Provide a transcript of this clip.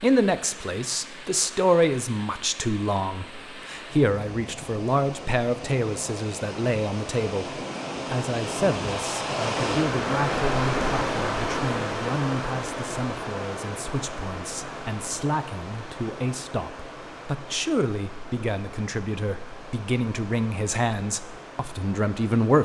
In the next place, the story is much too long. Here I reached for a large pair of tailor's scissors that lay on the table. As I said this, I could hear the rattle and crackle of the train running past the semaphores and switch points and slacking to a stop. "But surely," began the contributor, beginning to wring his hands, often dreamt even worse